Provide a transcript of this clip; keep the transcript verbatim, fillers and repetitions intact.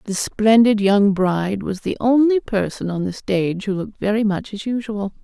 The splendid young bride was the only person on the stage who looked very much as usual.